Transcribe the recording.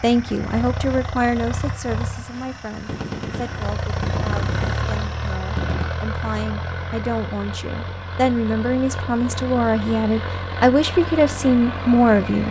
Thank you. I hope to require no such services of my friends, said Philip with a proud and skin air, implying, I don't want you. Then, remembering his promise to Laura, he added, I wish we could have seen more of you.